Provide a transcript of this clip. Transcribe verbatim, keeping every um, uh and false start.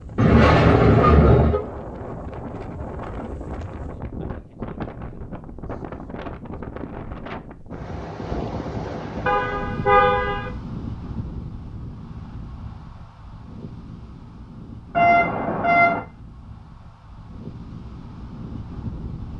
(no speech)